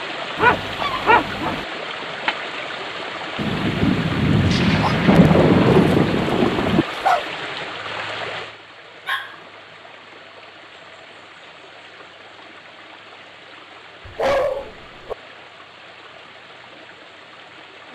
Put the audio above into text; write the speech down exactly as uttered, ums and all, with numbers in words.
(no speech)